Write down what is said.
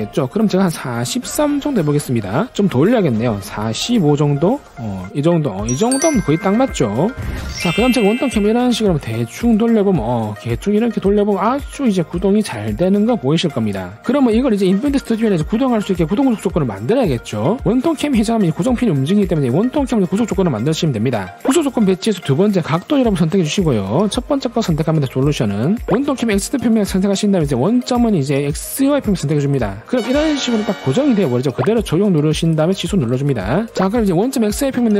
그럼 제가 한 43 정도 해보겠습니다. 좀 더 올려야겠네요. 45 정도? 이 정도면 거의 딱 맞죠? 자, 그 다음 제가 원단 캠 이런 식으로 대충 돌려보면, 대충 이렇게 돌려보면 아주 이제 구동이 잘 되는 거 보이실 겁니다. 그러면 이걸 이제 인피니티 스튜디오에 이제 구동할 수 있게 구동 구속 조건을 만들어야겠죠? 원통 캠 해제하면 고정핀이 움직이기 때문에 원통 캠 구속 조건을 만드시면 됩니다. 구속 조건 배치에서 두 번째 각도이라고 선택해 주시고요. 첫 번째 거 선택합니다. 솔루션은. 원통 캠 XD 평면 선택하신 다음에 이제 원점은 이제 XY 평면 선택해 줍니다. 그럼 이런 식으로 딱 고정이 되어버리죠. 그대로 적용 누르신 다음에 취소 눌러줍니다. 자, 그럼 이제 원점 XY 평면